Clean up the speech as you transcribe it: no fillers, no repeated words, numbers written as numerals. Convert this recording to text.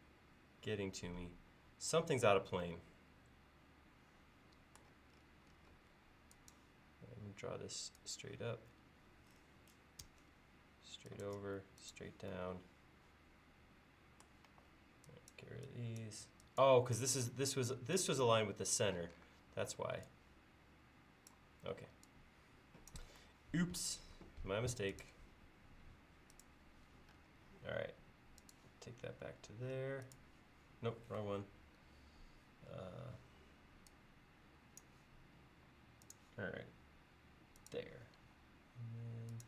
getting to me. Something's out of plane. Let me draw this straight up, straight over, straight down. Get rid of these. Oh, because this was aligned with the center. That's why. Okay. Oops, my mistake. All right, take that back to there. Nope, wrong one. All right, there. And then